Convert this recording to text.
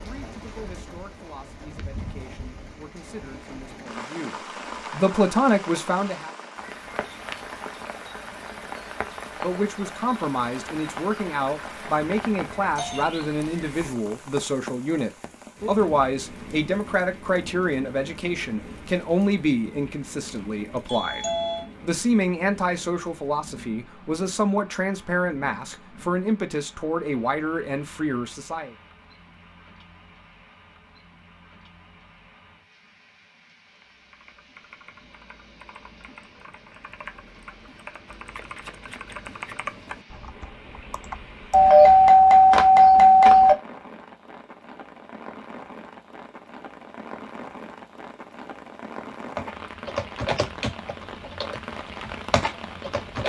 3 typical historic philosophies of education were considered from this point of view. The Platonic was found to have, but which was compromised in its working out by making a class rather than an individual the social unit. Otherwise, a democratic criterion of education can only be inconsistently applied. The seeming anti-social philosophy was a somewhat transparent mask for an impetus toward a wider and freer society.